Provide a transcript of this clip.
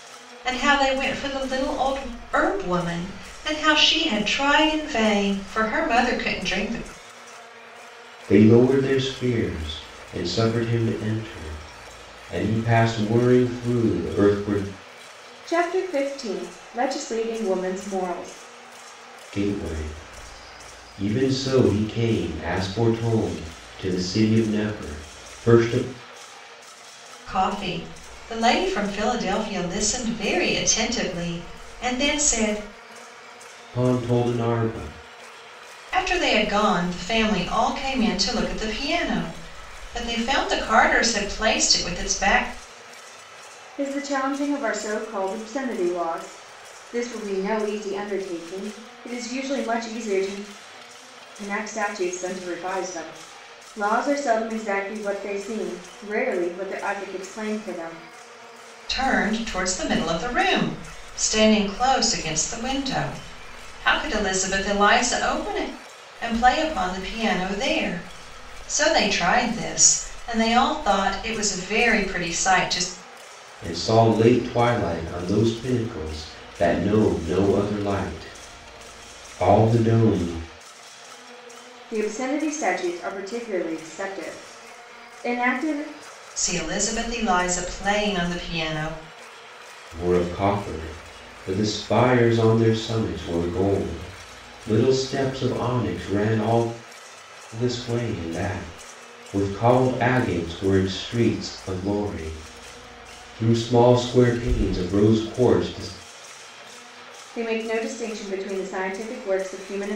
and how they went for the little old herb woman, and how she had tried in vain, for her mother couldn't drink the. They lowered their spears and suffered him to enter, and he passed whirring through the earthward. Chapter 15. Legislating Woman's Morals. Gateway. Even so he came, as foretold, to the city of Nefer, first of coffee. The lady from Philadelphia listened very attentively, and then said, Pon told an arba. After they had gone, the family all came in to look at the piano, but they found the Carters had placed it with its back. Is the challenging of our so-called obscenity laws. This will be no easy undertaking. It is usually much easier to enact statutes than to revise them. Laws are seldom exactly what they seem, rarely what their advocates claim for them. Turned towards the middle of the room, standing close against the window. How could Elizabeth Eliza open it and play upon the piano there? So they tried this, and they all thought it was a very pretty sight to and saw late twilight on those pinnacles that know no other light. All the dome. The obscenity statutes are particularly deceptive. Enacted. See Elizabeth Eliza playing on the piano. Were of copper, but the spires on their summits were gold. Little steps of onyx ran all this way and that, with cobbled agates were its streets of glory. Through small square panes of rose quartz. They make no distinction between the scientific works of human